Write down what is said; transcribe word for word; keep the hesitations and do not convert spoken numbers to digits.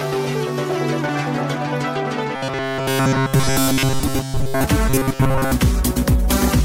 (no speech)